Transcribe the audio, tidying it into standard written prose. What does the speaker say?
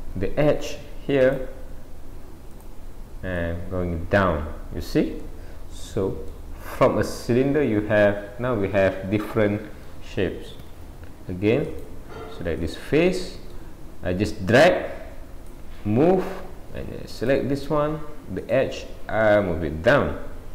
the edge here and going down, you see. So from a cylinder you have, now we have different shapes. Again, select this face, I just drag, move, and select this one, the edge, I move it down.